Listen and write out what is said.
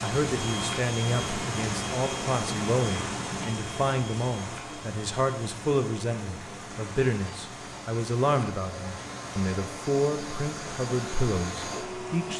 I heard that he was standing up against all plots of Rohan and defying them all, that his heart was full of resentment, of bitterness. I was alarmed about him. And there were 4 print-covered pillows, each